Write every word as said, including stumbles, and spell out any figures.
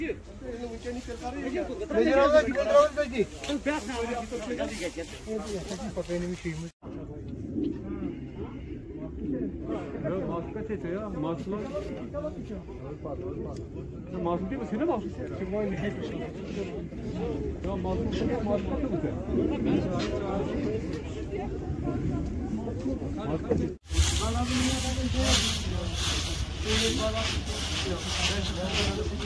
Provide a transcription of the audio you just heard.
(no speech)